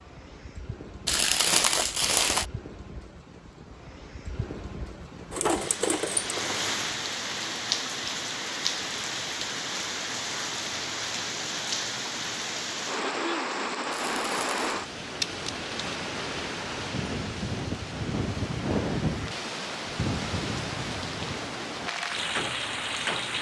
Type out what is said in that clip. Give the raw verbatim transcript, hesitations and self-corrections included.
(no speech)